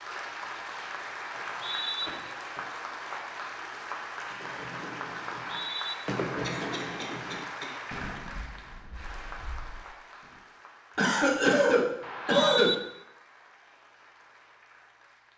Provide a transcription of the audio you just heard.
(no speech)